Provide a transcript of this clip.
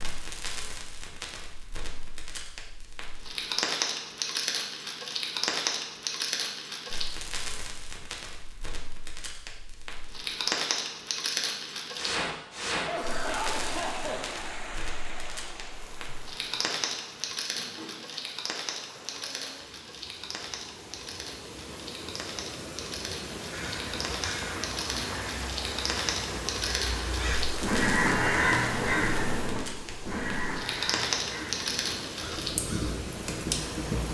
(no speech)